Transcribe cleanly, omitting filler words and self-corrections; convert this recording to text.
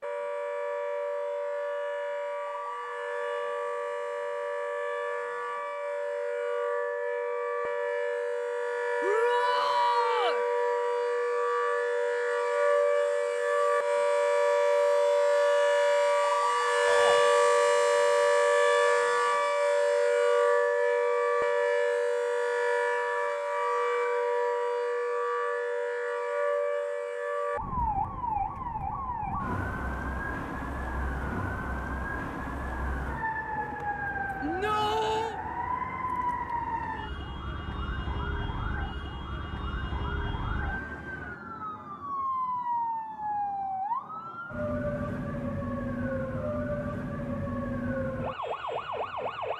(no speech)